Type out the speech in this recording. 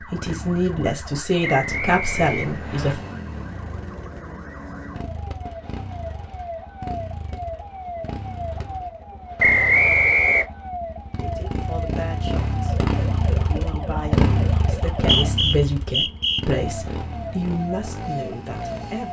It is needless to say that cap selling is a for the bad shots. You will buy a the chemist Bezuquet place. You must know that